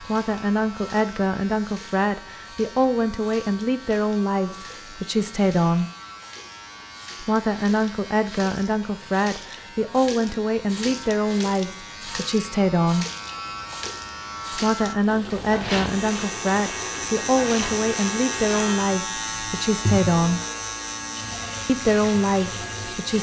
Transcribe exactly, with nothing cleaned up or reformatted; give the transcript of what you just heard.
Mother and Uncle Edgar and Uncle Fred, they all went away and lived their own lives, but she stayed on. Mother and Uncle Edgar and Uncle Fred, they all went away and lived their own lives, but she stayed on. Mother and Uncle Edgar and Uncle Fred, they all went away and lived their own lives, but she stayed on. Lived their own lives, but she